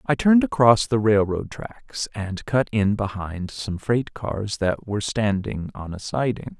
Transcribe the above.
I turned across the railroad tracks and cut in behind some freight cars that were standing on a siding.